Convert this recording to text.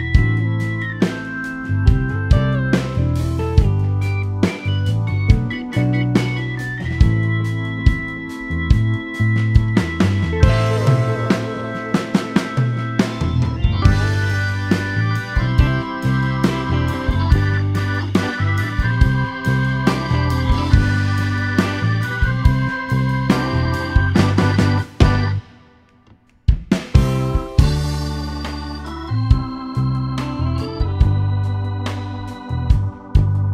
(no speech)